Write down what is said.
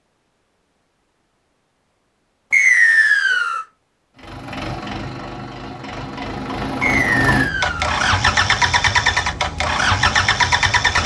(no speech)